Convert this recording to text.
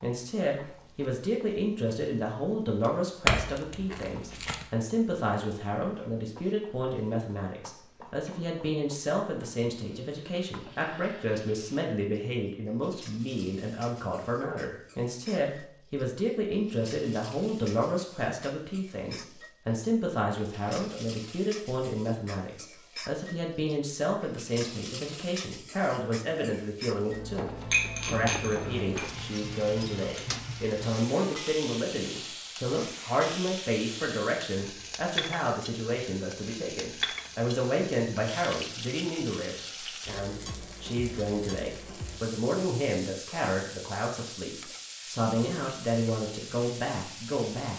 Instead, he was deeply interested in the whole dolorous quest of the pea-things, and sympathized with Harold on the disputed point in mathematics, as if he had been himself at the same stage of education. At breakfast Miss Smedley behaved in a most mean and uncalled for manner. Instead, he was deeply interested in the whole dolorous quest of the pea-things, and sympathized with Harold on the disputed point in mathematics, as if he had been himself at the same stage of education. Harold was evidently feeling it too, for after repeating, "She's going today," in a tone more befitting the litany, he looked hard in my face for directions as to how the situation was to be taken. I was awakened by Harold digging in the ribs, and "She's going today" was the morning hymn that scattered the clouds of sleep, sobbing out that he wanted to go back,